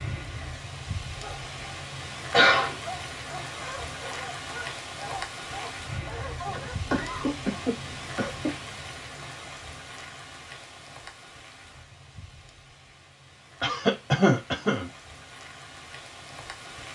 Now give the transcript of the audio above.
(no speech)